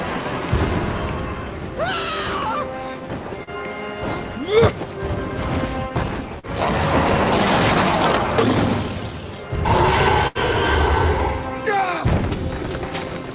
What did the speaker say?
(no speech)